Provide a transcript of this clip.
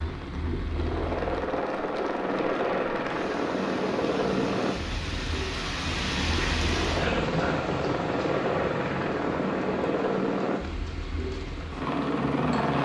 (no speech)